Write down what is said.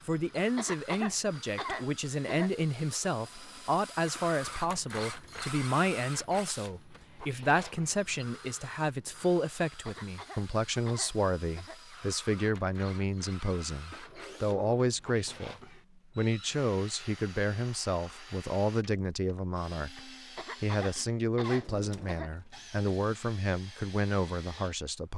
For the ends of any subject which is an end in himself ought as far as possible to be my ends also, if that conception is to have its full effect with me. Complexion was swarthy, his figure by no means imposing, though always graceful. When he chose, he could bear himself with all the dignity of a monarch. He had a singularly pleasant manner, and a word from him could win over the harshest opponent.